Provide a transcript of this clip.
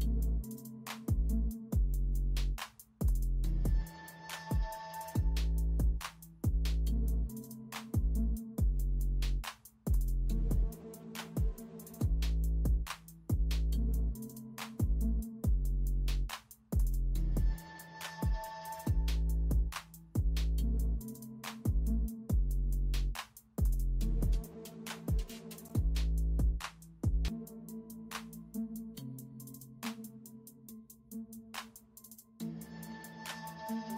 (no speech)